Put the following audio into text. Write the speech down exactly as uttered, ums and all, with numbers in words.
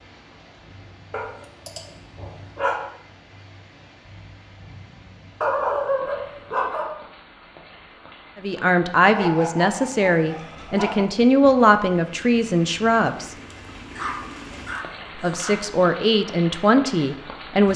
Heavy armed ivy was necessary, and a continual lopping of trees and shrubs of six or eight and twenty, and was